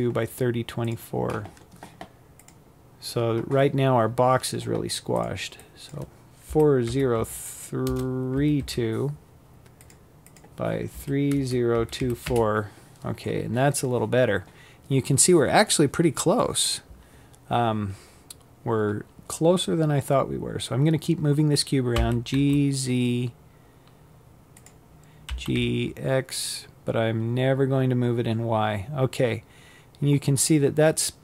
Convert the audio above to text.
by 3024. So right now our box is really squashed. So 4032 by 3024. Okay, and that's a little better. You can see we're actually pretty close. We're closer than I thought we were. So I'm going to keep moving this cube around. G, Z, G, X, but I'm never going to move it in Y. Okay, and you can see that that's